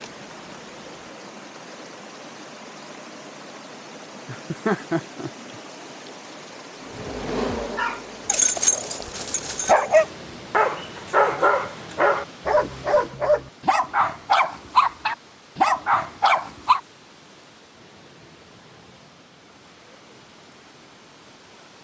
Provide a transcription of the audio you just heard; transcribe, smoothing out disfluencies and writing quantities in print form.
(no speech)